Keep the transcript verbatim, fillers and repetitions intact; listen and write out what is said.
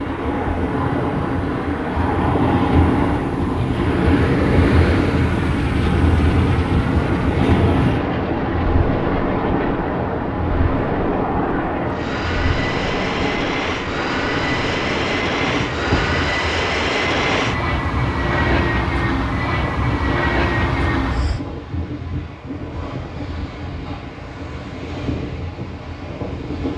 (no speech)